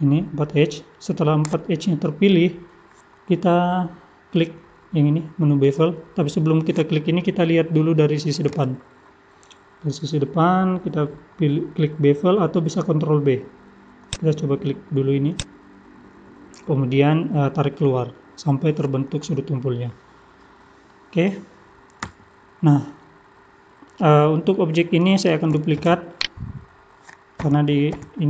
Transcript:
ini buat edge. Setelah 4 edge-nya terpilih, kita klik yang ini, menu bevel. Tapi sebelum kita klik ini, kita lihat dulu dari sisi depan. Dari sisi depan kita klik bevel atau bisa Ctrl B. Kita coba klik dulu ini, kemudian tarik keluar sampai terbentuk sudut tumpulnya. Oke. Nah, untuk objek ini saya akan duplikat karena di ini